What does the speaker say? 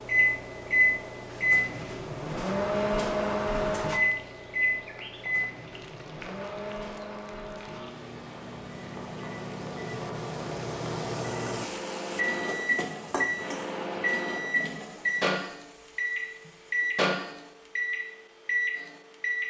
(no speech)